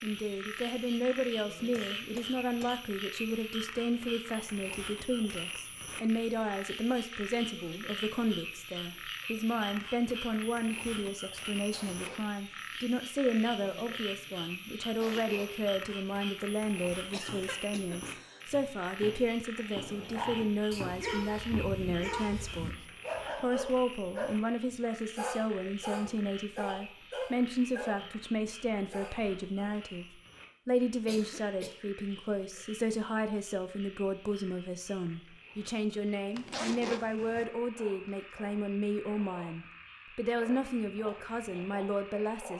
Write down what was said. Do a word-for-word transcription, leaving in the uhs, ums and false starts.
Indeed, if there had been nobody else near, it is not unlikely that she would have disdainfully fascinated between decks, and made eyes at the most presentable of the convicts there. His mind, bent upon one hideous explanation of the crime, did not see another obvious one, which had already occurred to the mind of the landlord of the Three Spaniards. So far, the appearance of the vessel differed in no wise from that of an ordinary transport. Horace Walpole, in one of his letters to Selwyn in seventeen eighty-five, mentions a fact which may stand for a page of narrative. Lady Devine shuddered, creeping close, as though to hide herself in the broad bosom of her son. You change your name, and never by word or deed make claim on me or mine. But there was nothing of your cousin, my Lord Bellasis,